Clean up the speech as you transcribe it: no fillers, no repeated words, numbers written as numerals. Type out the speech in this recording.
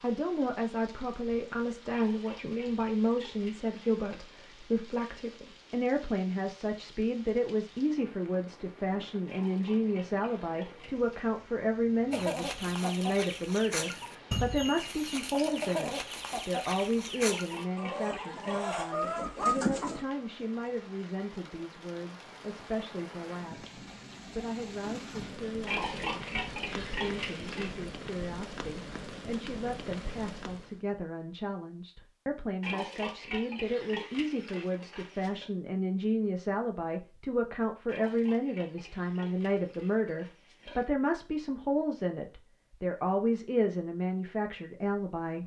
"I don't know as I properly understand what you mean by emotion," said Gilbert, reflectively. An airplane has such speed that it was easy for Woods to fashion an ingenious alibi to account for every minute of his time on the night of the murder, but there must be some holes in it. There always is in a manufactured alibi. At another time she might have resented these words, especially the last. But I had roused her curiosity, Easy's curiosity, and she let them pass altogether unchallenged. The airplane has such speed that it was easy for Woods to fashion an ingenious alibi to account for every minute of his time on the night of the murder, but there must be some holes in it. There always is in a manufactured alibi.